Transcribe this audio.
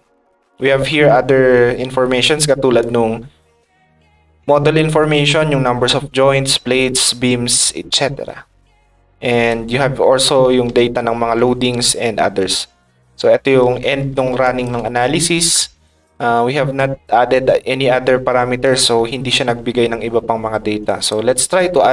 We have here other informations katulad nung model information, yung numbers of joints, plates, beams, etc. And you have also yung data ng mga loadings and others. So ito yung end ng running ng analysis. We have not added any other parameters, so hindi siya nagbigay ng iba pang mga data. So let's try to add